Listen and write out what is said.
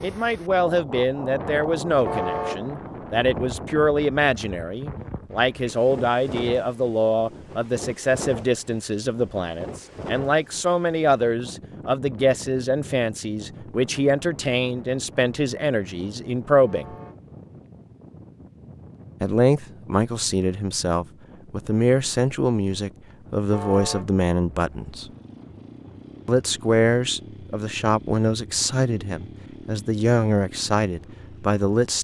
It might well have been that there was no connection, that it was purely imaginary, like his old idea of the law of the successive distances of the planets, and like so many others of the guesses and fancies which he entertained and spent his energies in probing. At length, Michael seated himself with the mere sensual music of the voice of the man in buttons. Lit squares of the shop windows excited him, as the young are excited by the lit